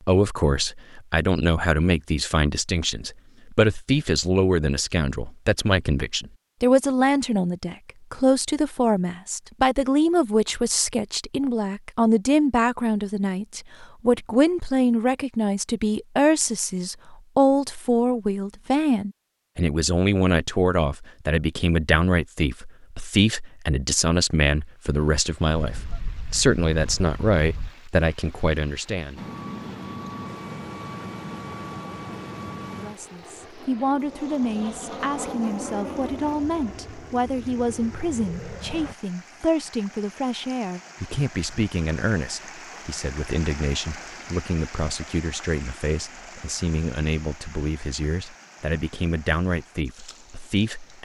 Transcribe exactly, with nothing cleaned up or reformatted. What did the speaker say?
Oh, of course, I don't know how to make these fine distinctions, but a thief is lower than a scoundrel. That's my conviction. There was a lantern on the deck, close to the foremast, by the gleam of which was sketched in black, on the dim background of the night, what Gwynplaine recognized to be Ursus's old four-wheeled van. And it was only when I tore it off that I became a downright thief, a thief and a dishonest man for the rest of my life. Certainly that's not right, that I can quite understand. Restless, he wandered through the maze, asking himself what it all meant, whether he was in prison, chafing, thirsting for the fresh air. You can't be speaking in earnest, he said with indignation, looking the prosecutor straight in the face and seeming unable to believe his ears, that I became a downright thief, a thief